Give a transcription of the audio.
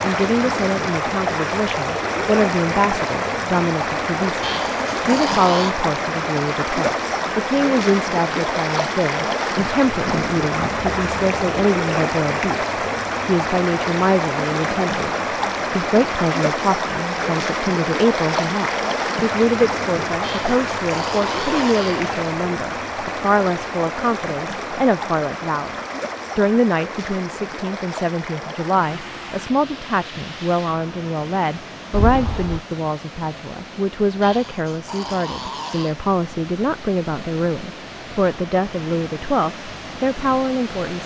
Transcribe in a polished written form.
and giving the Senate an account of his mission, one of the ambassadors, Dominic of Trevisi, drew the following portrait of Louis XII. The king was in stature tall and thin, intemperate in eating, taking scarcely anything but boiled beef. He is by nature miserly and retentive. His great pleasure of hawking, from September to April, he had. With Ludovic Sforza, opposed to it a force pretty nearly equal in number, but far less full of confidence and of far less valor. During the night between the 16th and 17th of July, a small detachment, well armed and well led, arrived beneath the walls of Padua, which was rather carelessly guarded, and their policy did not bring about their ruin, for at the death of Louis XII, their power and importance